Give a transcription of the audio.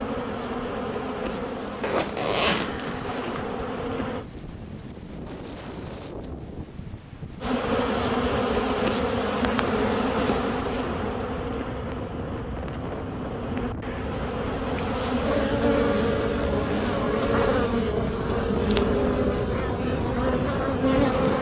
(no speech)